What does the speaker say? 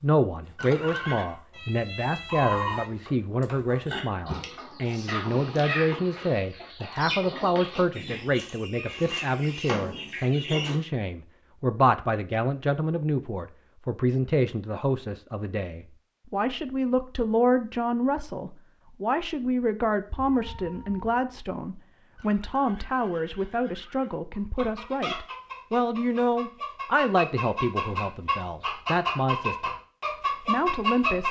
No one, great or small, in that vast gathering but received one of her gracious smiles, and it is no exaggeration to say that half of the flowers purchased at rates that would make a Fifth Avenue tailor hang his head in shame, were bought by the gallant gentlemen of Newport for presentation to the hostess of the day. Why should we look to Lord John Russell? Why should we regard Palmerston and Gladstone, when Tom Towers without a struggle can put us right? Well, do you know, I like to help people who help themselves. That's my system. Mount Olympus